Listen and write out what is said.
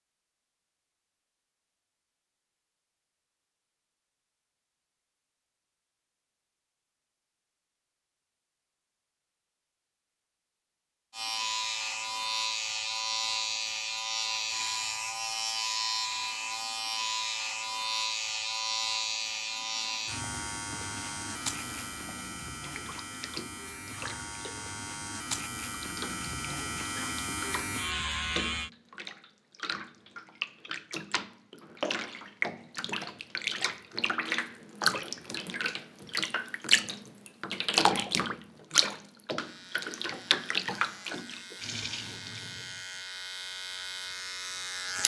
(no speech)